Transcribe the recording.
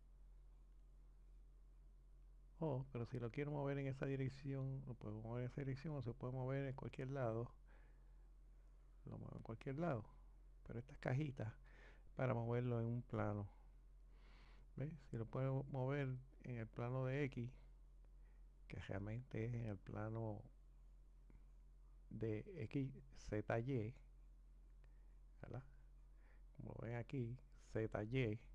Pero si lo quiero mover en esa dirección, lo puedo mover en esa dirección o se puede mover en cualquier lado. Lo muevo en cualquier lado. Pero estas cajitas para moverlo en un plano. ¿Ves? Si lo puedo mover en el plano de X, que realmente es en el plano de XZY, ¿verdad? Como ven aquí, ZY,